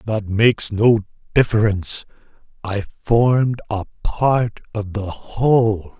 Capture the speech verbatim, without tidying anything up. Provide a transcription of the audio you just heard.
That makes no difference. I formed a part of the whole.